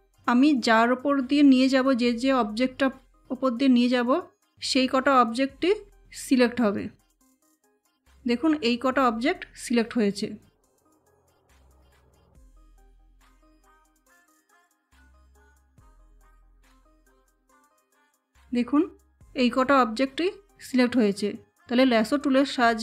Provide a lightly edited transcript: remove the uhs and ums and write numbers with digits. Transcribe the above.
আমি যার উপর দিয়ে নিয়ে যাব, যে অবজেক্টটা উপর দিয়ে নিয়ে যাব সেই কটা অবজেক্টই সিলেক্ট হবে। দেখুন এই কটা অবজেক্ট সিলেক্ট হয়েছে। দেখুন এই কটা অবজেক্টই সিলেক্ট হয়েছে। তাহলে ল্যাসো টুলের সাহায্যে